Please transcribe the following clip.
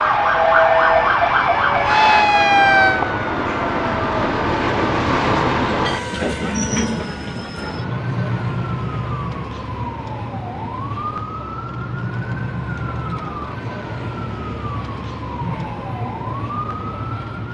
(no speech)